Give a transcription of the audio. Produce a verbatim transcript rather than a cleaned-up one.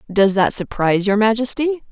Does that surprise your majesty?